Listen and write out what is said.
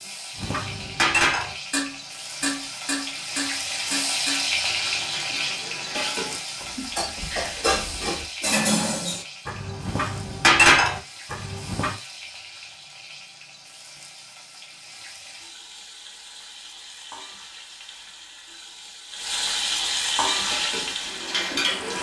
(no speech)